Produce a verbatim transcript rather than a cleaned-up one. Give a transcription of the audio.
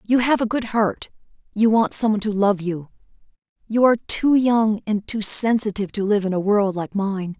You have a good heart. You want someone to love you. You are too young and too sensitive to live in a world like mine.